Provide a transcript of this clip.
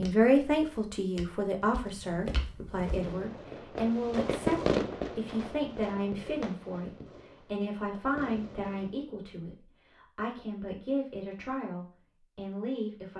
"I am very thankful to you for the offer, sir," replied Edward, "and will accept it if you think that I am fitting for it, and if I find that I am equal to it. I can but give it a trial, and leave if